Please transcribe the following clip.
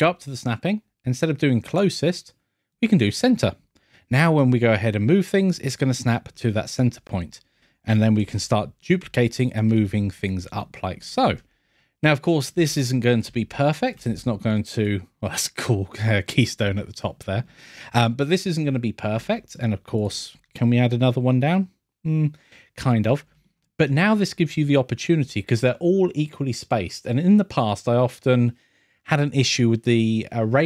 go up to the snapping. Instead of doing closest, we can do center. Now when we go ahead and move things, it's going to snap to that center point. And then we can start duplicating and moving things up like so. Now, of course, this isn't going to be perfect, and it's not going to, well, that's a cool keystone at the top there. But this isn't going to be perfect. And of course, can we add another one down? Kind of. But now this gives you the opportunity because they're all equally spaced. And in the past, I often had an issue with the